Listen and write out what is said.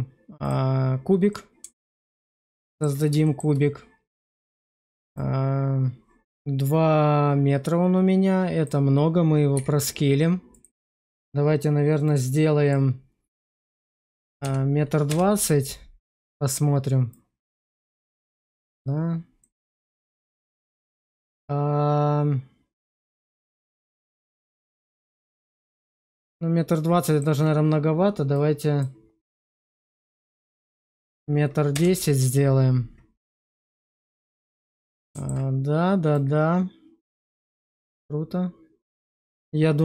кубик. Создадим кубик. 2 метра он у меня. Это много, мы его проскейлим. Давайте, наверное, сделаем 1,20 м. Посмотрим. Да. Ну, 1,20 м это даже, наверное, многовато. Давайте 1,10 м сделаем. Да. Круто. Я думаю,